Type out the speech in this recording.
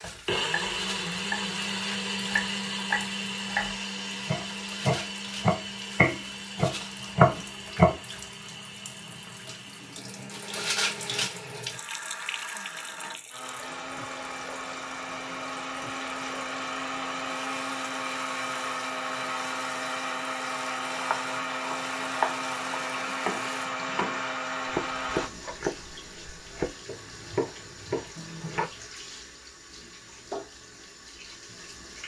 (no speech)